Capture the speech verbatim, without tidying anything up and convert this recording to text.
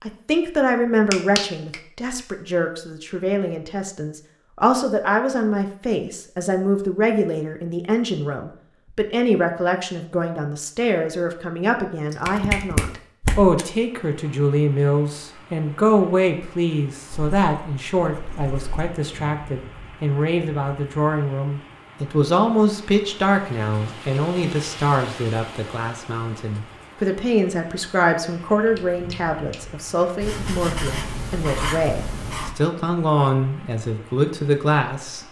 I think that I remember retching with desperate jerks of the travailing intestines, also that I was on my face as I moved the regulator in the engine room, but any recollection of going down the stairs or of coming up again I have not. Oh, take her to Julia Mills, and go away, please. So that, in short, I was quite distracted, and raved about the drawing room. It was almost pitch dark now, and only the stars lit up the glass mountain. For the pains I prescribed some quarter-grain tablets of sulfate of morphine, and went away. Still clung on, as if glued to the glass,